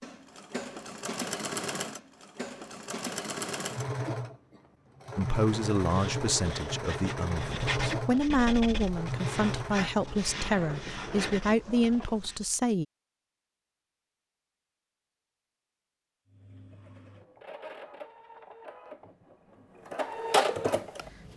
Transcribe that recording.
composes a large percentage of the unfit. When a man or woman confronted by helpless terror is without the impulse to save,